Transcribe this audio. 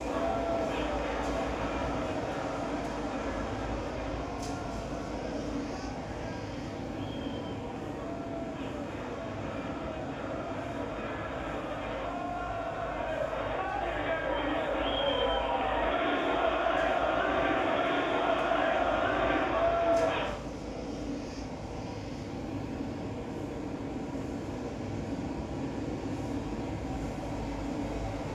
(no speech)